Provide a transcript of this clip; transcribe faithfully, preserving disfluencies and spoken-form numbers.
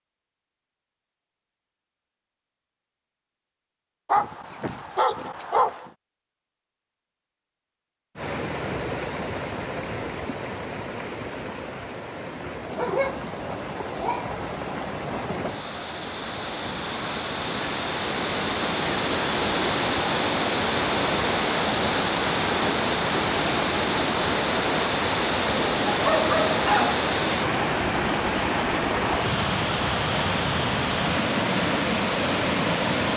(no speech)